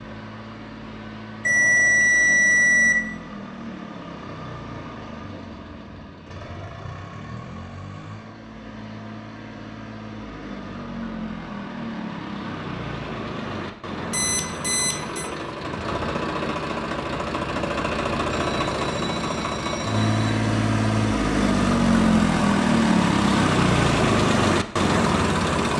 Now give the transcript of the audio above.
(no speech)